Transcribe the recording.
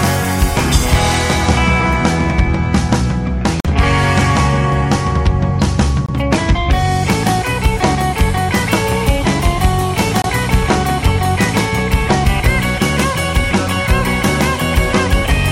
(no speech)